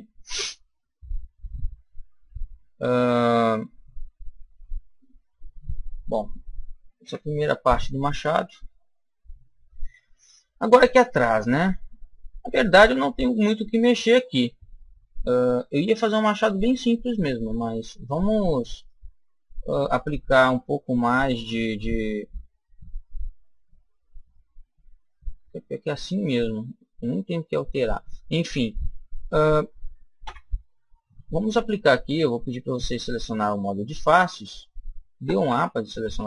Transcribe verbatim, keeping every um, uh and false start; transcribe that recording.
Uh, bom, essa é a primeira parte do machado. Agora aqui atrás, né? Na verdade eu não tenho muito o que mexer aqui. Uh, eu ia fazer um machado bem simples mesmo, mas vamos uh, aplicar um pouco mais de... de... É que é assim mesmo, eu nem tenho que alterar. Enfim, uh, vamos aplicar aqui. Eu vou pedir para vocês selecionar o modo de faces. Dê um A para selecionar